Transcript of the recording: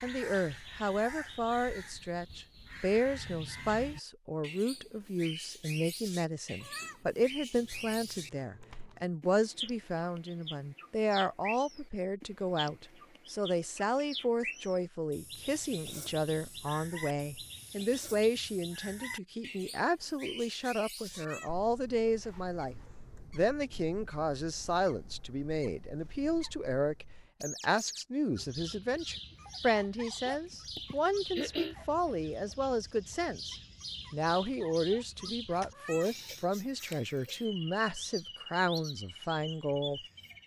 And the earth, however far it stretched, bears no spice or root of use in making medicine, but it had been planted there and was to be found in abundance. They are all prepared to go out, so they sally forth joyfully, kissing each other on the way. In this way she intended to keep me absolutely shut up with her all the days of my life. Then the king causes silence to be made and appeals to Eric and asks news of his adventure. Friend, he says, one can speak folly as well as good sense. Now he orders to be brought forth from his treasure 2 massive crowns of fine gold.